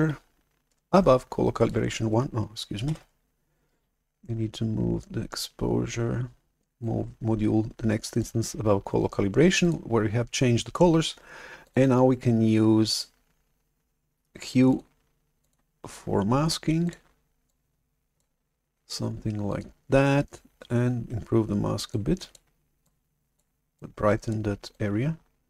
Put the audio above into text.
above color calibration 1. Oh, excuse me. We need to move the exposure module, the next instance above color calibration, where we have changed the colors, and now we can use hue for masking, something like that, and improve the mask a bit, but brighten that area.